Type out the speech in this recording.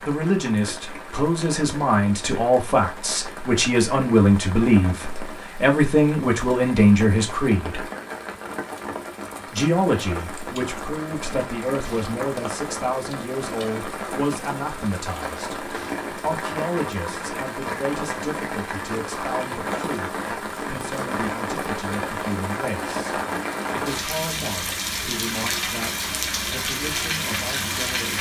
The religionist closes his mind to all facts which he is unwilling to believe, everything which will endanger his creed. Geology, which proved that the Earth was more than 6,000 years old, was anathematized. Archaeologists had the greatest difficulty to expound the truth concerning the antiquity of the human race. It was Karl Marx who remarked that the tradition of our generation